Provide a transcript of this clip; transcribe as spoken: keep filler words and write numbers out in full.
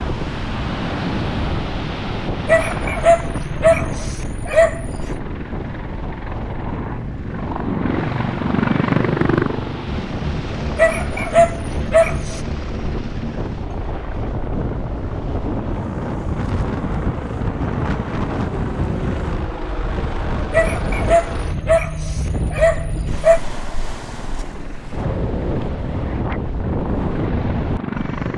(no speech)